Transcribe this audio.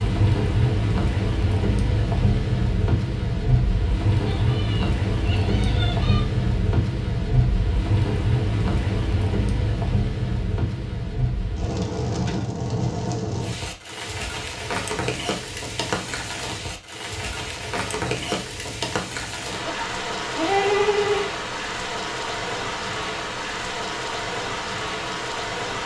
(no speech)